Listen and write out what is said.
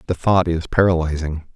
The thought is paralyzing.